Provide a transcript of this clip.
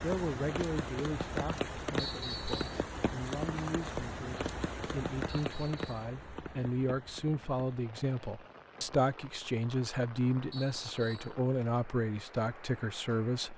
There were regular daily stock market reports in London newspapers in 1825, and New York soon followed the example. Stock exchanges have deemed it necessary to own and operate a stock ticker service